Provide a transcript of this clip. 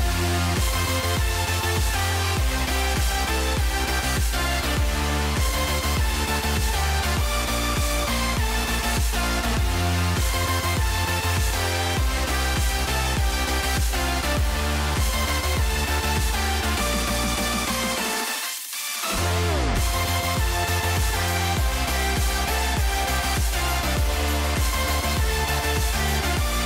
(no speech)